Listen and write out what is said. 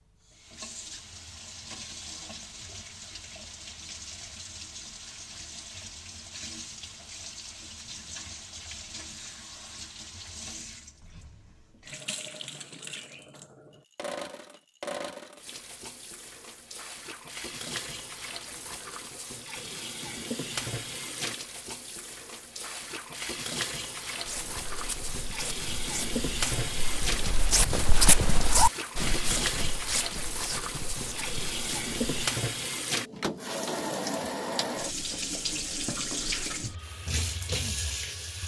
(no speech)